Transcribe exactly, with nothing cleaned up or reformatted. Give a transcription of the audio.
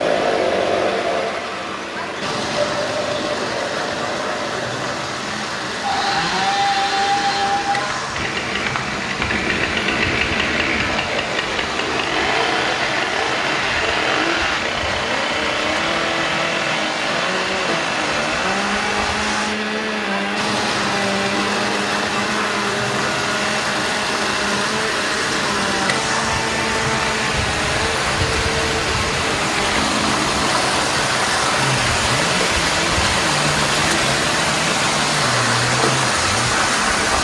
(no speech)